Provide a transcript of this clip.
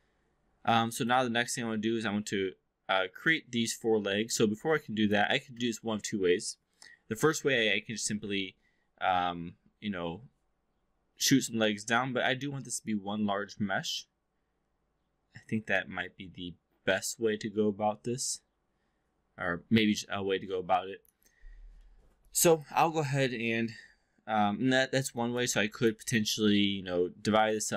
So now the next thing I want to do is I want to create these 4 legs. So before I can do that, I can do this one of 2 ways. The first way, I can simply, shoot some legs down, but I do want this to be one large mesh. I think that might be the best way to go about this, or maybe a way to go about it. So I'll go ahead and that's one way. So I could potentially, divide this up